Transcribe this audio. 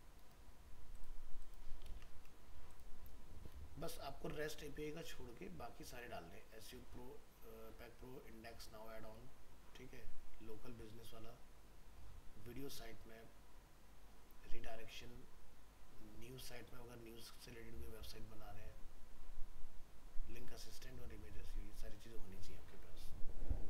बस आपको rest API का छोड़ के बाकी सारे डालने हैं, SEO pro, pack pro, index now add on, ठीक है, लोकल बिजनेस वाला, video site map, redirection, news site में अगर न्यूज़ से रिलेटेड कोई वेबसाइट बना रहे हैं, लिंक असिस्टेंट और इमेज एसईओ, ये सारी चीज़ें होनी चाहिए आपके पास।